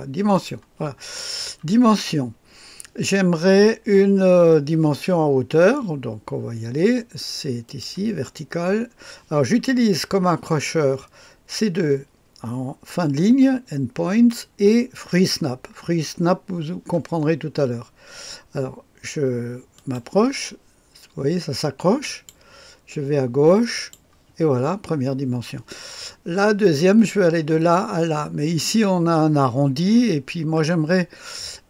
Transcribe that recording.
Dimension. Voilà. Dimension. J'aimerais une dimension en hauteur, donc on va y aller. C'est ici, vertical. Alors j'utilise comme accrocheur C2 en fin de ligne, endpoints, et FreeSnap. FreeSnap, vous comprendrez tout à l'heure. Alors je m'approche, vous voyez, ça s'accroche. Je vais à gauche, et voilà, première dimension. La deuxième, je vais aller de là à là. Mais ici, on a un arrondi, et puis moi, j'aimerais